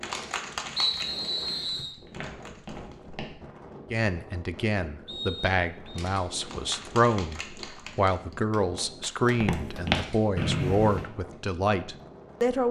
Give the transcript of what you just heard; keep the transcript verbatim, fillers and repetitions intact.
Again and again, the bagged mouse was thrown, while the girls screamed and the boys roared with delight. Letter